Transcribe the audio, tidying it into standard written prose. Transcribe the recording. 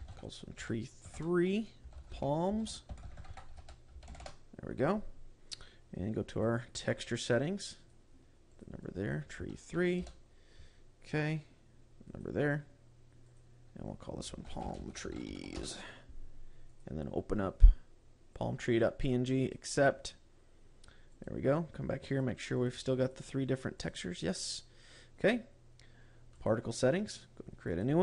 Call this one tree 3 palms. There we go. And go to our texture settings. The number there, tree 3. Okay, number there. And we'll call this one palm trees. And then open up palmtree.png, accept. There we go. Come back here, make sure we've still got the 3 different textures. Yes. Okay. Particle settings. Go and create a new one.